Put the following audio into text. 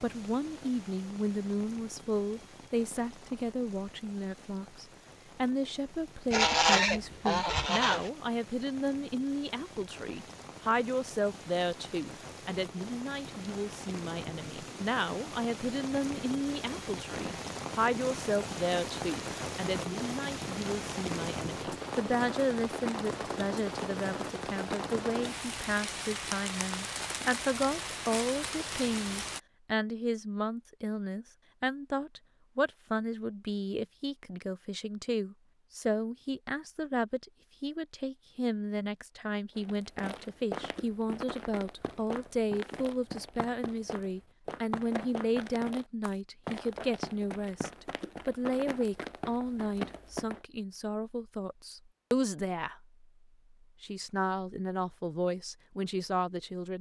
But one evening, when the moon was full, they sat together watching their flocks, and the shepherd played upon his flute. "Now I have hidden them in the apple tree. Hide yourself there too, and at midnight you will see my enemy. Now I have hidden them in the apple tree. Hide yourself there too, and at midnight you will see my enemy." The badger listened with pleasure to the rabbit's account of the way he passed his time now, and forgot all his pains and his month's illness, and thought what fun it would be if he could go fishing too. So he asked the rabbit if he would take him the next time he went out to fish. He wandered about all day full of despair and misery, and when he lay down at night he could get no rest, but lay awake all night, sunk in sorrowful thoughts. "Who's there?" she snarled in an awful voice when she saw the children.